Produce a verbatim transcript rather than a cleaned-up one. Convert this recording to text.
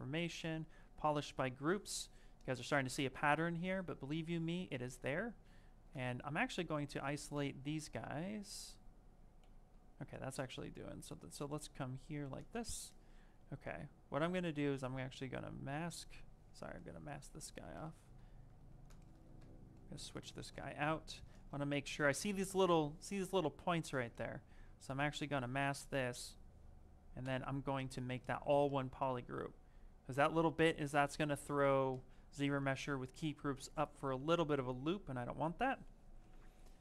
information, polished by groups. You guys are starting to see a pattern here, but believe you me, it is there. And I'm actually going to isolate these guys. Okay, that's actually doing so. That, so let's come here like this. Okay, what I'm going to do is I'm actually going to mask. Sorry, I'm going to mask this guy off. I'm going to switch this guy out. I want to make sure I see these little see these little points right there. So I'm actually going to mask this, and then I'm going to make that all one poly group. Because that little bit is that's going to throw ZRemesher with key groups up for a little bit of a loop, and I don't want that.